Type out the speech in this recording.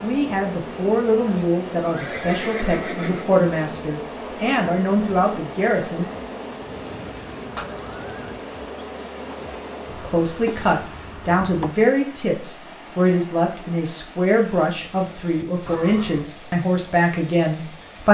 We have the 4 little mules that are the special pets of the quartermaster and are known throughout the garrison. Closely cut down to the very tips, where it is left in a square brush of 3 or 4 inches, and horseback again.